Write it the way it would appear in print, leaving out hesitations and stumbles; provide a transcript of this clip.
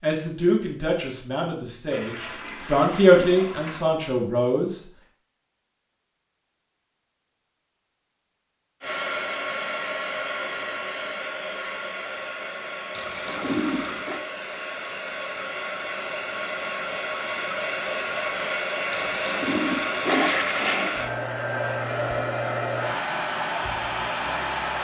As the duke and duchess mounted the stage, Don Quixote and Sancho rose,